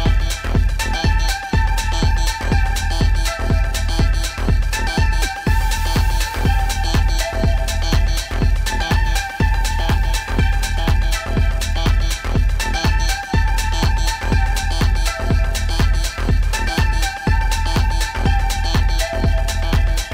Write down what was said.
(no speech)